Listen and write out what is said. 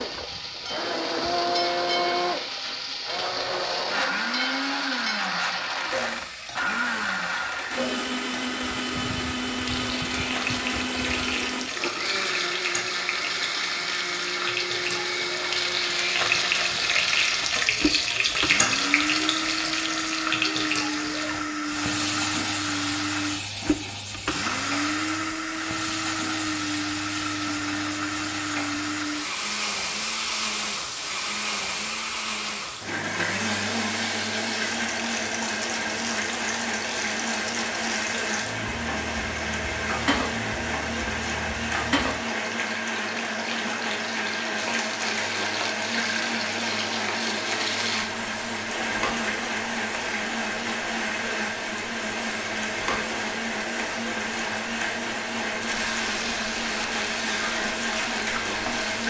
(no speech)